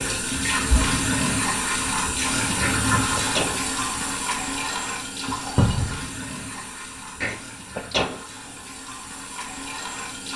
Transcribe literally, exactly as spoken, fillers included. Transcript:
(no speech)